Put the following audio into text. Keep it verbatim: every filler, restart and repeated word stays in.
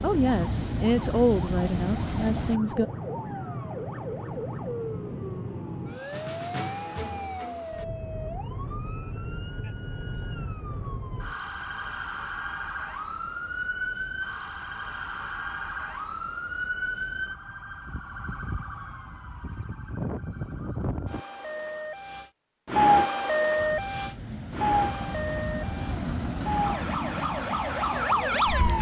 Oh yes, it's old right enough as things go.